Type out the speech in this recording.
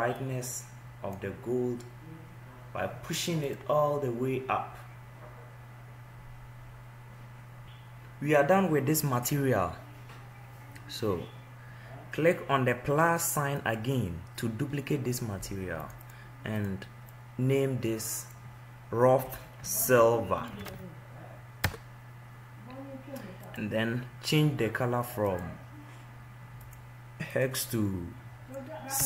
brightness of the gold by pushing it all the way up. We are done with this material. So click on the plus sign again to duplicate this material and name this rough silver, and then change the color from hex to